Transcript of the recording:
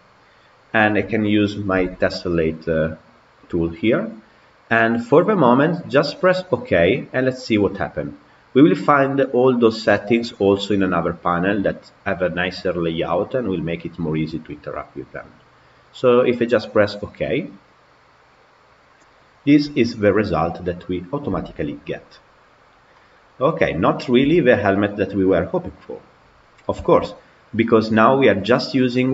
and I can use my tessellate tool here. And for the moment, just press OK, and let's see what happens. We will find all those settings also in another panel that have a nicer layout and will make it more easy to interact with them. So if I just press OK, this is the result that we automatically get. Okay, not really the helmet that we were hoping for. Of course, because now we are just using